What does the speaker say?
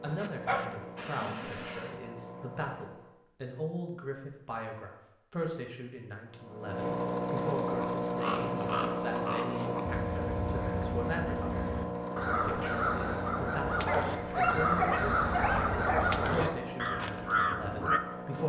Another kind of crowd picture is The Battle, an old Griffith biograph, first issued in 1911, before Griffith's name that many actor in films was advertised. The picture is The Battle, first issued in 1911, before